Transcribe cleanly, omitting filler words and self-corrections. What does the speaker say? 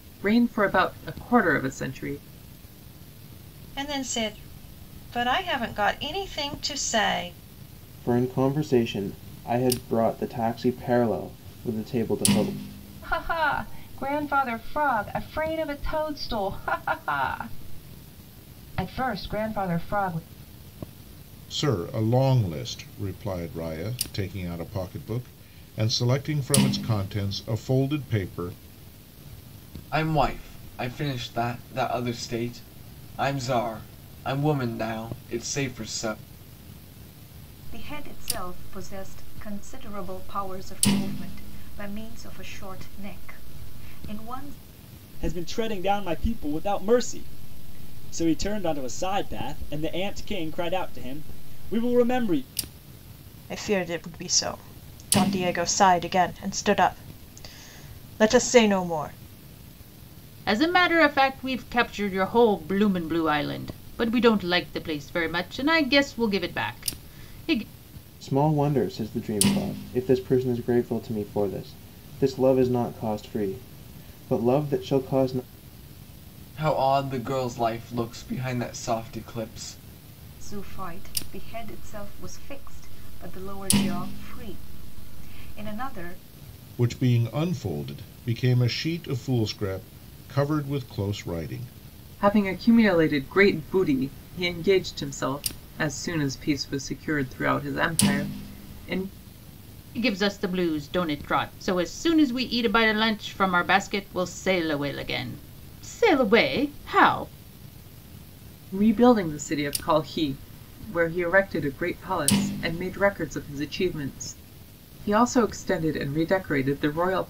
reigned for about a quarter of a century, and then said, "But I haven't got anything to say." For in conversation I had brought the taxi parallel with the table to Hope. "Ha ha! Grandfather Frog afraid of a toadstool! Ha ha ha!" At first Grandfather Frog... "Sir, a long list," replied Raya, taking out a pocketbook and selecting from its contents a folded paper. "I'm wife. I finished that other state. I'm Tsar. I'm woman now. It's safer so." The head itself possessed considerable powers of movement by means of a short neck. In one has been treading down my people without mercy. So he turned onto a side path, and the Ant King cried out to him, "We will remember you." I feared it would be so. Don Diego sighed again and stood up. "Let us say no more. As a matter of fact, we've captured your whole bloomin' blue island, but we don't like the place very much, and I guess we'll give it back." Small wonder, says the dream god, if this person is grateful to me for this. This love is not cost-free, but love that shall cause no... How odd the girl's life looks behind that soft eclipse. Zoophyte, the head itself was fixed, but the lower jaw free. In another, which being unfolded, became a sheet of foolscap covered with close writing. Having accumulated great booty, he engaged himself, as soon as peace was secured throughout his empire, in... It gives us the blues, don't it, Trot? So as soon as we eat a bite of lunch from our basket, we'll sail away again. Sail away? How? Rebuilding the city of Kalhi, where he erected a great palace and made records of his achievements. He also extended and redecorated the royal